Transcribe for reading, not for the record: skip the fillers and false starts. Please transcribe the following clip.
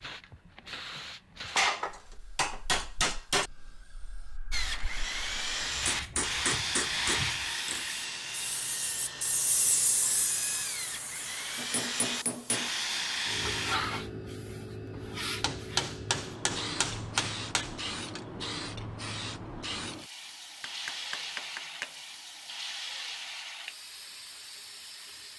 (no speech)